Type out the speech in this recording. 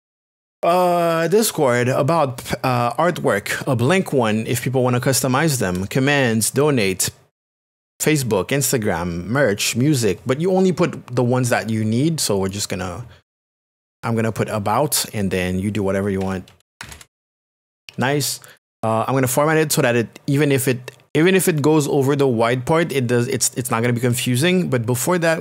Discord about artwork, a blank one if people want to customize them, commands, donate, Facebook, Instagram, merch, music, but you only put the ones that you need. So we're just gonna, I'm gonna put about, and then you do whatever you want. Nice. I'm gonna format it so that it, even if it goes over the wide part, it's not gonna be confusing. But before that,